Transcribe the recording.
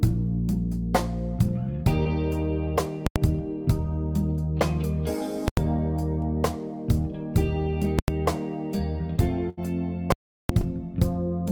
(no speech)